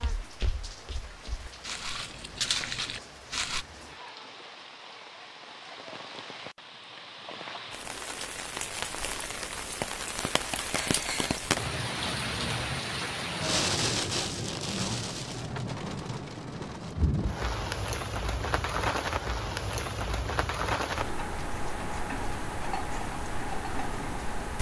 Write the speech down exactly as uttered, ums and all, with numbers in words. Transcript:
(no speech)